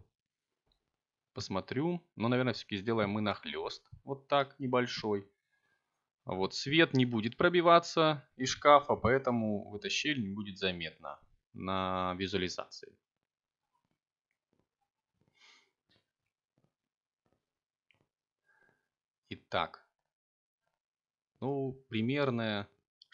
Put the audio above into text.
Посмотрю. Но, наверное, все-таки сделаем мы нахлест. Вот так, небольшой. Вот свет не будет пробиваться из шкафа, поэтому эта щель не будет заметна на визуализации. Итак, ну, примерное